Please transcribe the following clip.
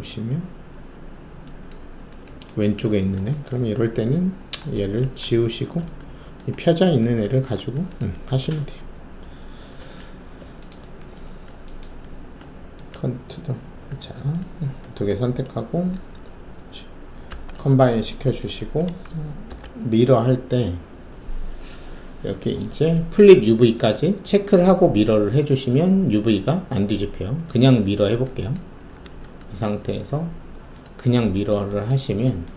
보시면 왼쪽에 있는 애, 그럼 이럴 때는 얘를 지우시고 이 펴져 있는 애를 가지고 하시면 돼요. 컨트롤, 자, 두 개 선택하고 컴바인 시켜주시고 미러 할 때 이렇게 이제 플립 UV까지 체크를 하고 미러를 해주시면 UV가 안 뒤집혀요. 그냥 미러 해볼게요. 이 상태에서 그냥 미러를 하시면